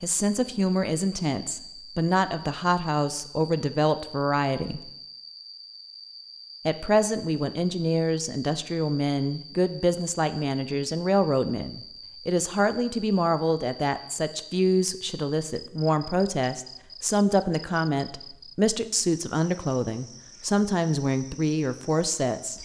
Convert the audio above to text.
His sense of humor is intense, but not of the hothouse, overdeveloped variety. At present, we want engineers, industrial men, good businesslike managers, and railroad men. It is hardly to be marveled at that such views should elicit warm protest, summed up in the comment, "Mr. Suits of underclothing, sometimes wearing 3 or 4 sets,